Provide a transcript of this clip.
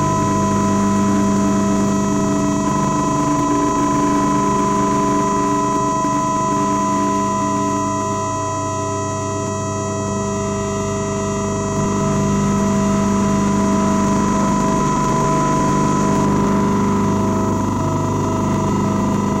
(no speech)